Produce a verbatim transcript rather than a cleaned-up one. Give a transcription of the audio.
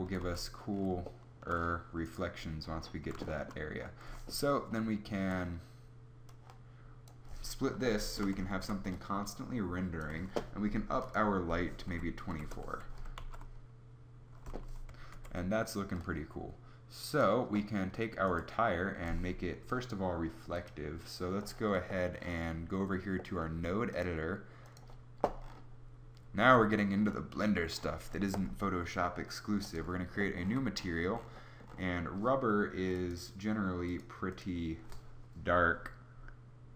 will give us cooler reflections once we get to that area. So then we can split this so we can have something constantly rendering, and we can up our light to maybe twenty-four. And that's looking pretty cool. So we can take our tire and make it, first of all, reflective. So let's go ahead and go over here to our node editor. Now we're getting into the Blender stuff that isn't Photoshop exclusive. We're going to create a new material, and rubber is generally pretty dark